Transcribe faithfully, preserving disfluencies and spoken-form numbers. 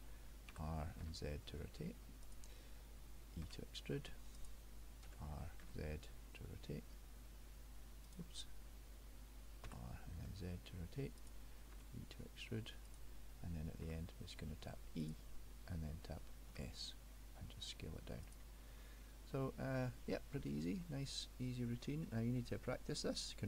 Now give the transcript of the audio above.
R and Z to rotate, E to extrude, R, Z to rotate, oops, R and then Z to rotate, E to extrude, and then at the end it's going to tap E and then tap S and just scale it down. So uh, yeah, pretty easy, nice easy routine. Now you need to practice this. You can